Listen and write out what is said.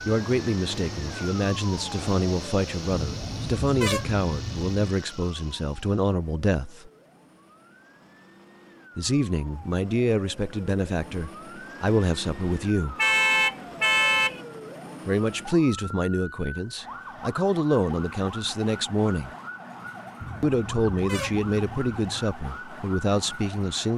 You are greatly mistaken if you imagine that Stefani will fight your brother. Stefani is a coward who will never expose himself to an honorable death. This evening, my dear respected benefactor, I will have supper with you. Very much pleased with my new acquaintance, I called alone on the Countess the next morning. Udo told me that she had made a pretty good supper, but without speaking a single